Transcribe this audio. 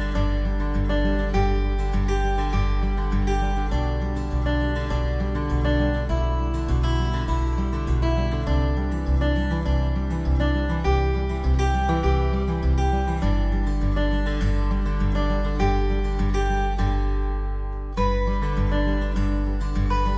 (no speech)